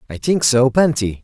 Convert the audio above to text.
I think so, Panty.